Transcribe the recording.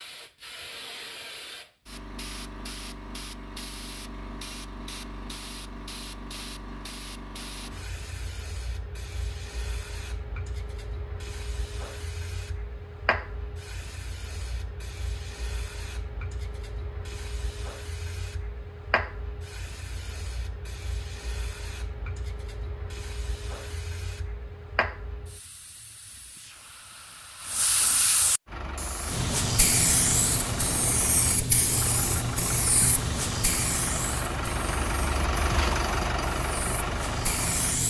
(no speech)